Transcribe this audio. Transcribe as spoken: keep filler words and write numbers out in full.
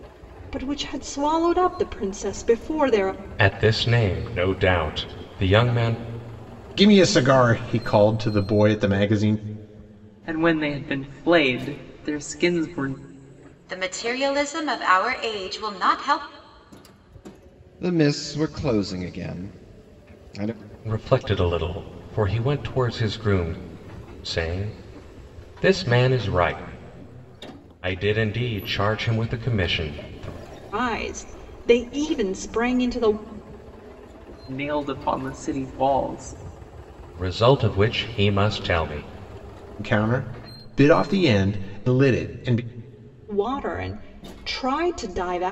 but which had swallowed up the princess before their... At this name, no doubt, the young man... "Give me a cigar," he called to the boy at the magazine. And when they had been flayed, their skins were... The materialism of our age will not help. The mists were closing again. I reflected a little, for he went towards his groom, saying, "This man is right. I did indeed charge him with a commission." Eyes, they even sprang into the... nailed upon the city walls. Result of which he must tell me. Counter, bit off the end, lit it, and... water, and tried to dive out.